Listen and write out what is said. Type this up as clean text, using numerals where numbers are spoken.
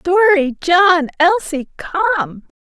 Dory, John, Elsie, come!